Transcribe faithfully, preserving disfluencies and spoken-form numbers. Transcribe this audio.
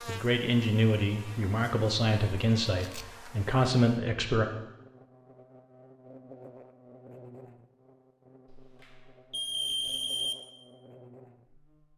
With great ingenuity, remarkable scientific insight, and consummate expert.